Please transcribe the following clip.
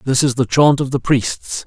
This is the chant of the priests.